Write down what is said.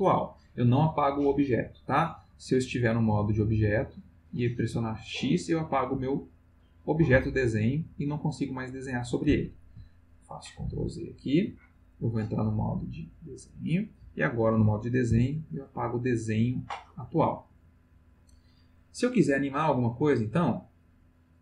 virtual. Eu não apago o objeto, tá? Se eu estiver no modo de objeto e pressionar X, eu apago o meu objeto desenho e não consigo mais desenhar sobre ele. Faço Ctrl Z aqui, eu vou entrar no modo de desenho e agora no modo de desenho eu apago o desenho atual. Se eu quiser animar alguma coisa, então,